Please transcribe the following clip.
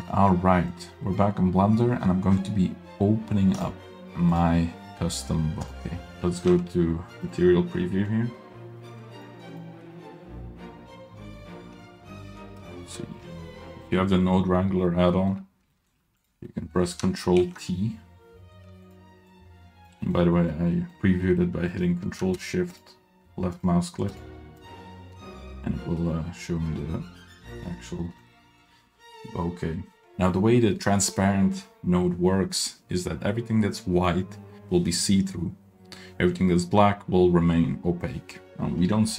Alright, we're back in Blender and I'm going to be opening up my custom bokeh. Let's go to material preview here. Let's see. If you have the Node Wrangler add-on, you can press Ctrl-T. And by the way, I previewed it by hitting Ctrl-Shift, left mouse click. And it will show me the actual bokeh. Now the way the transparent node works is that everything that's white will be see-through. Everything that's black will remain opaque. We don't see